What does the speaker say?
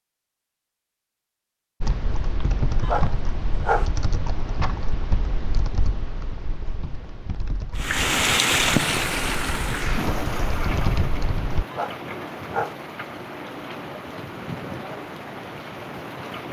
(no speech)